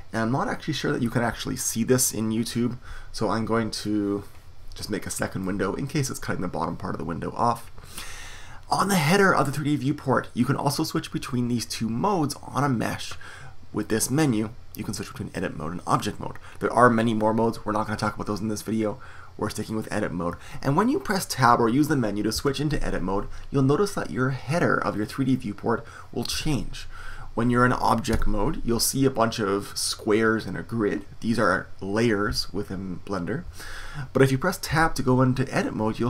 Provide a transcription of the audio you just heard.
And I'm not actually sure that you can actually see this in YouTube, so I'm going to just make a second window in case it's cutting the bottom part of the window off. On the header of the 3D viewport, you can also switch between these two modes on a mesh. With this menu, you can switch between edit mode and object mode. There are many more modes. We're not going to talk about those in this video. We're sticking with edit mode. And when you press tab or use the menu to switch into edit mode, you'll notice that your header of your 3D viewport will change. When you're in object mode, you'll see a bunch of squares in a grid. These are layers within Blender. But if you press tab to go into edit mode, you'll